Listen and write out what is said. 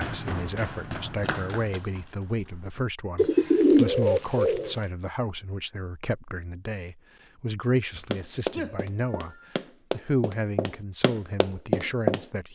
in his effort to stagger away beneath the weight of the first one. The small court at the side of the house in which they were kept during the day was graciously assisted by Noah, who, having consoled him with the assurance that